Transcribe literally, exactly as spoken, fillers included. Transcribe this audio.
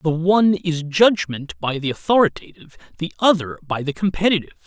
The one is judgment by the authoritative, the other by the competitive.